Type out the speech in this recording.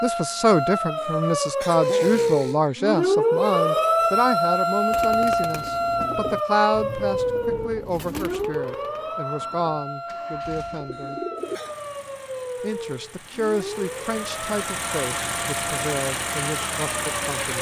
This was so different from Mrs. Codd's usual largesse of mind that I had a moment's uneasiness, but the cloud passed quickly over her spirit and was gone with the offender. Interest, the curiously French type of faith which prevailed in this rustic company.